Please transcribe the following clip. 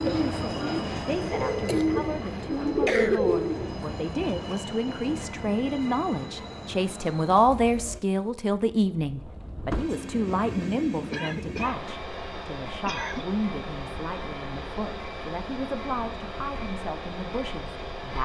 They set out to recover the tomb of the Lord. What they did was to increase trade and knowledge, chased him with all their skill till the evening, but he was too light and nimble for them to catch, till a shot wounded him slightly in the foot, so that he was obliged to hide himself in the bushes.